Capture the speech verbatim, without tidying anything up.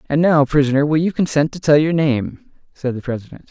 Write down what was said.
"And now, prisoner, will you consent to tell your name?" said the president.